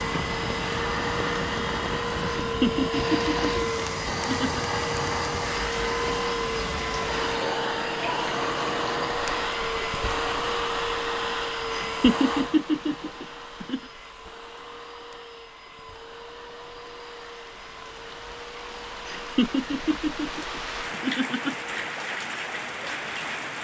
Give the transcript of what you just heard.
(no speech)